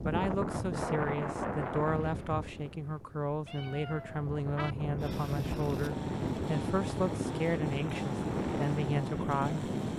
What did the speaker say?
But I looked so serious that Dora left off shaking her curls and laid her trembling little hand upon my shoulder, and first looked scared and anxious, then began to cry.